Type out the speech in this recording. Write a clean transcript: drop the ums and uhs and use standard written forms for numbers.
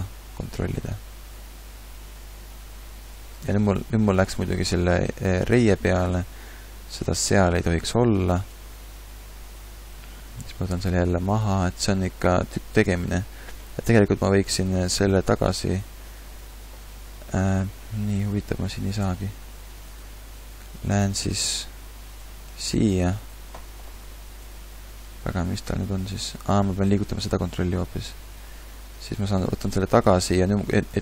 kontrollida. Ja nüüd mul läks muidugi selle reie peale, seda seal ei tohiks olla. Siis ma võtan selle jälle maha, et see on ikka tegemine. Ja tegelikult ma võiksin selle tagasi, nii huvitav ma siin ei saagi. Lähen siis siia. Väga mis ta nüüd on siis. Ma pean liigutama seda kontrolli hoopis. Siis ma võtan selle tagasi ja nüüd,